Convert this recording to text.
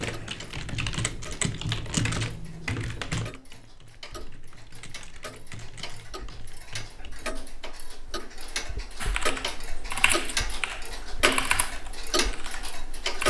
(no speech)